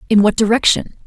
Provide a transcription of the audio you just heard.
In what direction?